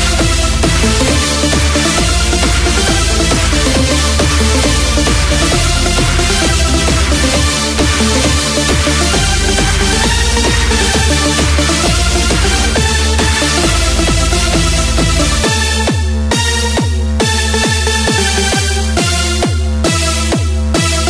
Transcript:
(no speech)